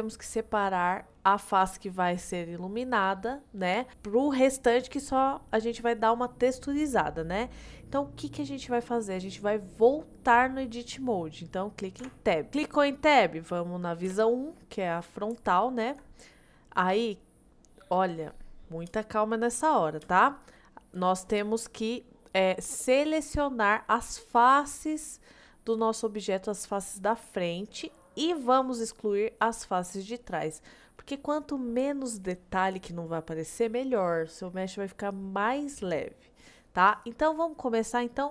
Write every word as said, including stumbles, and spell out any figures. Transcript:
temos que separar a face que vai ser iluminada, né? Pro restante que só a gente vai dar uma texturizada, né? Então, o que que a gente vai fazer? A gente vai voltar no Edit Mode. Então, clique em Tab. Clicou em Tab, vamos na visão um, que é a frontal, né? Aí, olha, muita calma nessa hora, tá? Nós temos que é, selecionar as faces do nosso objeto, as faces da frente, e vamos excluir as faces de trás. Porque quanto menos detalhe que não vai aparecer, melhor. Seu mesh vai ficar mais leve, tá? Então, vamos começar, então,